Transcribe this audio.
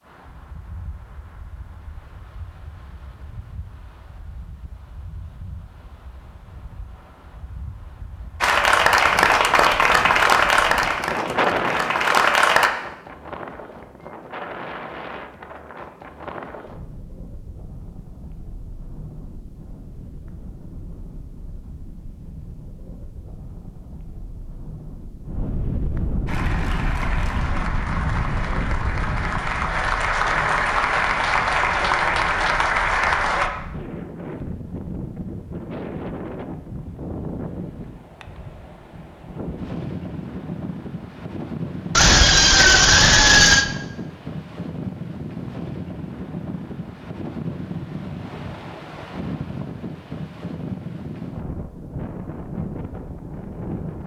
(no speech)